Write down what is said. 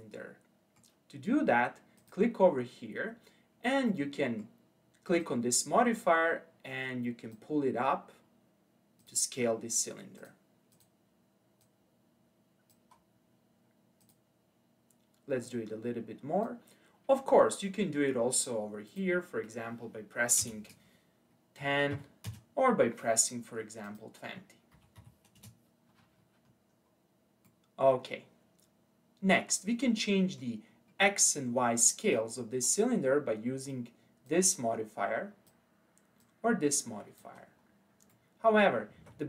calendar. To do that, click over here and you can click on this modifier and you can pull it up to scale this cylinder. Let's do it a little bit more. Of course, you can do it also over here, for example, by pressing 10 or by pressing, for example, 20. Okay. Next, we can change the X and Y scales of this cylinder by using this modifier or this modifier. However, the